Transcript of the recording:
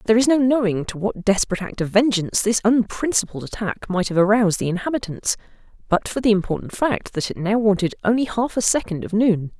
There is no knowing to what desperate act of vengeance this unprincipled attack might have aroused the inhabitants, but for the important fact that it now wanted only half a second of noon.